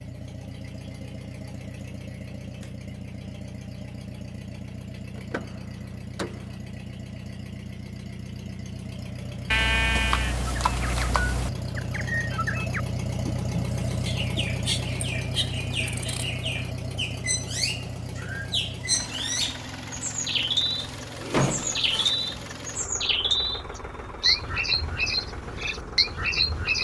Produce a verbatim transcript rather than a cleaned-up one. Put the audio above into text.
(no speech)